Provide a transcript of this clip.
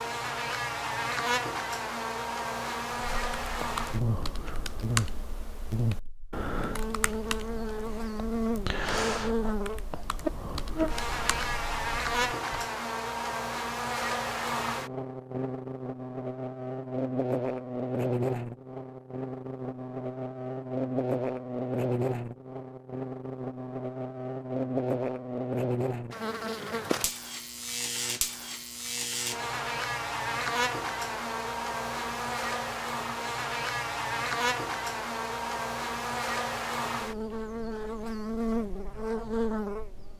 (no speech)